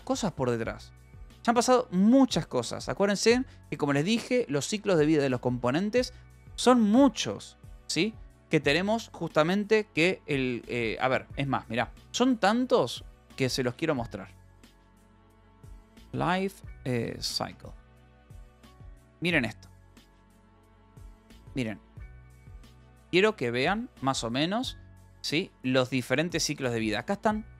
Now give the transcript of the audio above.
cosas por detrás. Ya han pasado muchas cosas. Acuérdense que, como les dije, los ciclos de vida de los componentes son muchos, ¿sí? Que tenemos justamente que a ver, es más, mirá. Son tantos que se los quiero mostrar. Life Cycle. Miren esto. Miren. Quiero que vean, más o menos, ¿sí? Los diferentes ciclos de vida. Acá están